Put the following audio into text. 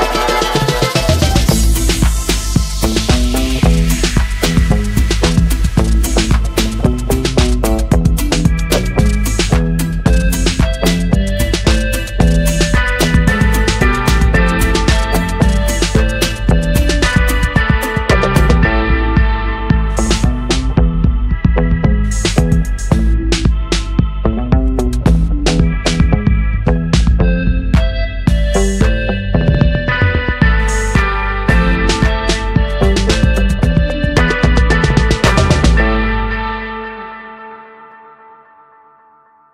(no speech)